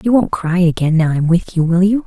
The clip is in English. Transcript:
You won't cry again now I'm with you, will you?